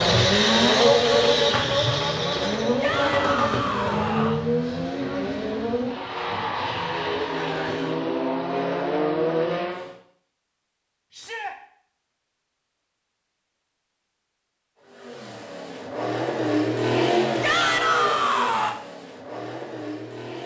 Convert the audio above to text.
(no speech)